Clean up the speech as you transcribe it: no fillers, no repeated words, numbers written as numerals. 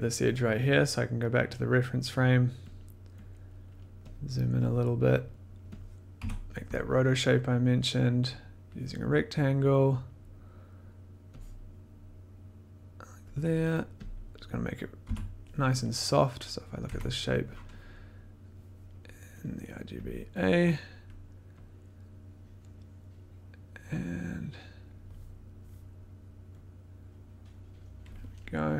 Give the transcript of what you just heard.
this edge right here, so I can go back to the reference frame, zoom in a little bit, make that roto shape I mentioned using a rectangle. There, just going to make it nice and soft. So if I look at this shape in the RGBA, and there we go.